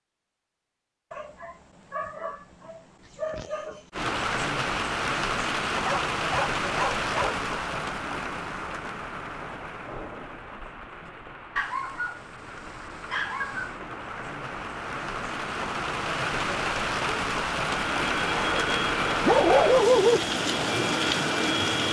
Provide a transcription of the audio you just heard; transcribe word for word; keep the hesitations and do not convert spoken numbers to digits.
Woo!